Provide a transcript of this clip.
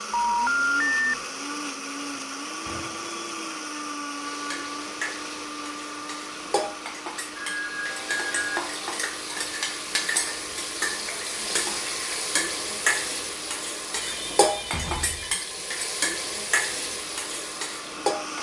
(no speech)